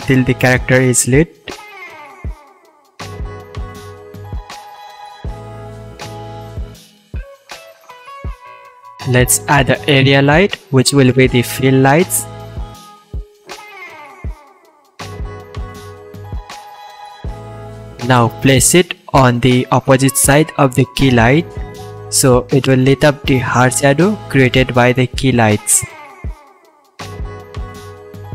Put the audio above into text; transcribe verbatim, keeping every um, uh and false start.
till the character is lit. Let's add the area light, which will be the fill lights. Now place it on the opposite side of the key light, so it will lit up the hard shadow created by the key lights.